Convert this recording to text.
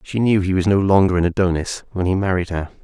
She knew he was no longer an Adonis when he married her.